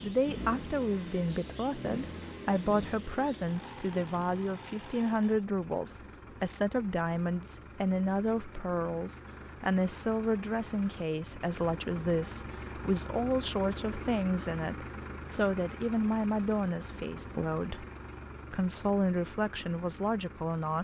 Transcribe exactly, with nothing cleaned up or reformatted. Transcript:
The day after we've been betrothed, I bought her presents to the value of fifteen hundred rubles, a set of diamonds and another of pearls, and a silver dressing case as large as this, with all sorts of things in it, so that even my Madonna's face glowed. Consoling reflection, was logical or not,